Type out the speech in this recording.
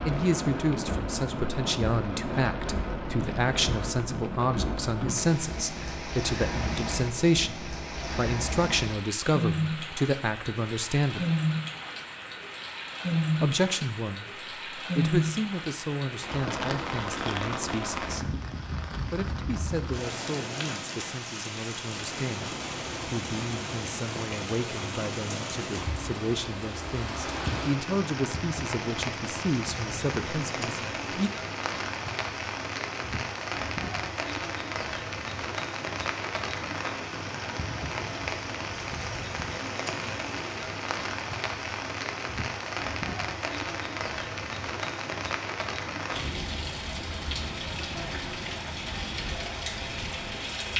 and he is reduced from such potentiality to act, through the action of sensible objects on his senses, into the act of sensation, by instruction or discovery, to the act of understanding. Objection 1. It would seem that the soul understands all things through innate species. But if it be said that our soul needs the senses in order to understand, through being in some way awakened by them to the consideration of those things, the intelligible species of which it receives from the separate principles,